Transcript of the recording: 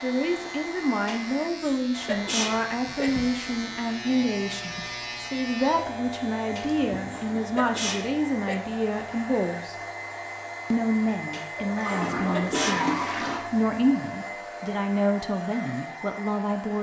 Release in the mind no volition or affirmation and negation, save that which an idea, inasmuch as it is an idea, involves. No nymphs in lands beyond the sea, nor England, did I know till then what love I bore